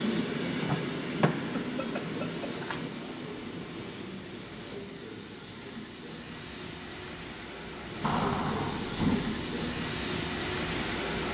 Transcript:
(no speech)